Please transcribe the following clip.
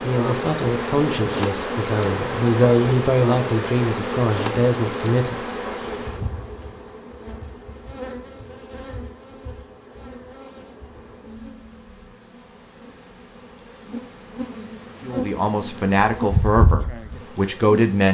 He has a subtle conscienceless mentality, who, though he very likely dreams of crime, dares not commit it. Fuel the almost fanatical fervor which goaded men